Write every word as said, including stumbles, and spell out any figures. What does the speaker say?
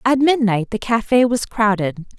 At midnight, the cafe was crowded,